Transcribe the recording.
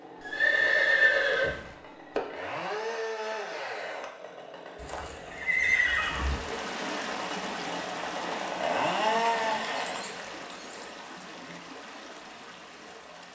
(no speech)